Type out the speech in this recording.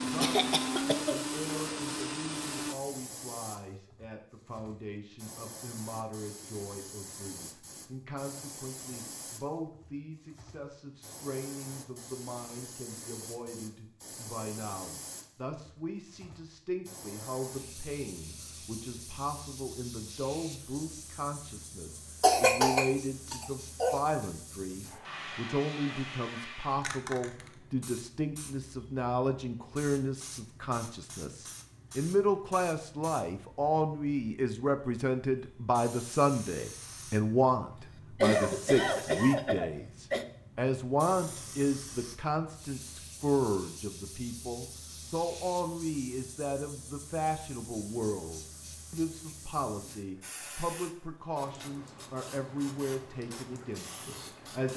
always lies at the foundation of immoderate joy or grief. And consequently, both these excessive strainings of the mind can be avoided by knowledge. Thus, we see distinctly how the pain, which is possible in the dull brute consciousness, is related to the violent grief, which only becomes possible through distinctness of knowledge and clearness of consciousness. In middle-class life, ennui is represented by the Sunday and want by the 6 weekdays. As want is the constant scourge of the people, so ennui is that of the fashionable world. Motives of policy, public precautions are everywhere taken against it. As